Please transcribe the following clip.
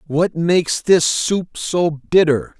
What makes this soup so bitter?